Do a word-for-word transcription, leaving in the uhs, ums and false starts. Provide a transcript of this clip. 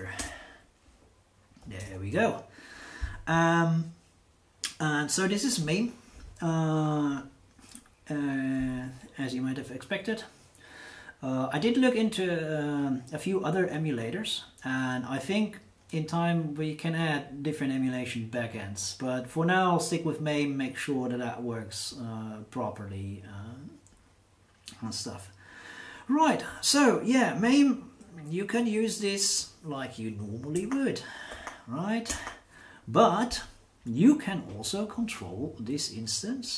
There we go. Um, and so this is me, uh, uh, as you might have expected. Uh, I did look into uh, a few other emulators, and I think in time we can add different emulation backends. But for now, I'll stick with MAME, make sure that that works uh, properly uh, and stuff. Right, so yeah, MAME, you can use this like you normally would, right? But you can also control this instance